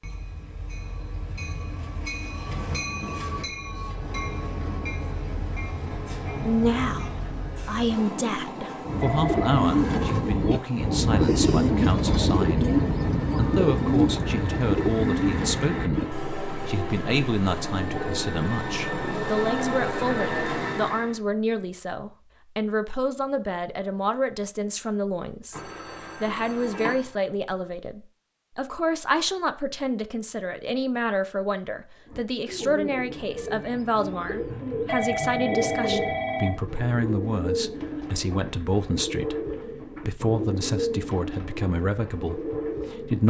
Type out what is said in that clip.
Now I am dead. For half an hour she had been walking in silence by the Count's side, and though of course she had heard all that he had spoken, she had been able in that time to consider much. The legs were at full length, the arms were nearly so, and reposed on the bed at a moderate distance from the loins. The head was very slightly elevated. Of course I shall not pretend to consider it any matter for wonder that the extraordinary case of M. Valdemar has excited discussion. Been preparing the words as he went to Bolton Street, before the necessity for it had become irrevocable, did